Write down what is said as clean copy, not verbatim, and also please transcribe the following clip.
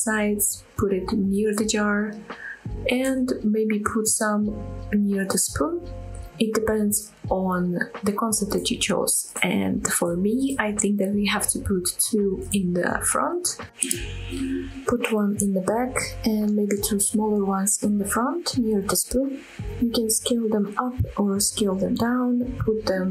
sides, put it near the jar, and maybe put some near the spoon. It depends on the concept that you chose, and for me, I think that we have to put 2 in the front, put 1 in the back, and maybe 2 smaller ones in the front near the spoon. You can scale them up or scale them down, put them